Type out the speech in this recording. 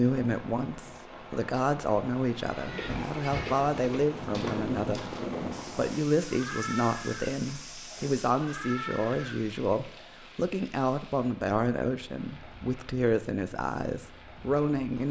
knew him at once, for the gods all know each other, no matter how far they live from one another. But Ulysses was not within. He was on the seashore as usual, looking out upon the barren ocean, with tears in his eyes, groaning